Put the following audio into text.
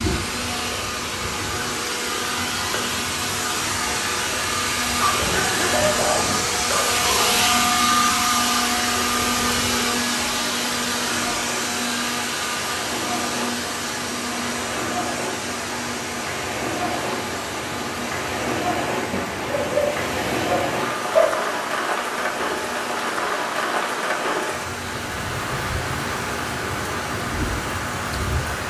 (no speech)